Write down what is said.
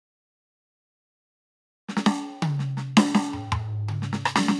(no speech)